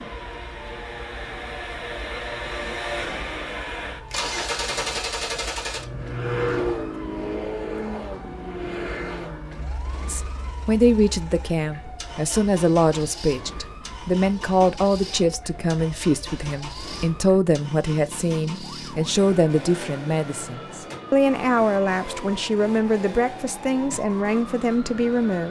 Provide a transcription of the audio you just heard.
When they reached the camp, as soon as a lodge was pitched, the man called all the chiefs to come and feast with him, and told them what he had seen, and showed them the different medicines. Only an hour elapsed when she remembered the breakfast things and rang for them to be removed.